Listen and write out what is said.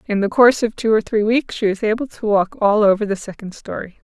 In the course of 2 or 3 weeks, she was able to walk all over the second story.